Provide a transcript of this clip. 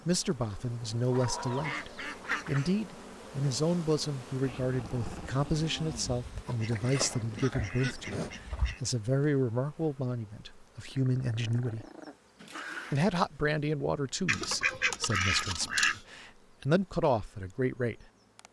Mr. Boffin was no less delighted. Indeed, in his own bosom he regarded both the composition itself and the device that had given birth to it as a very remarkable monument of human ingenuity. "It had hot brandy and water too," said Mr. Inspector, "and then cut off at a great rate."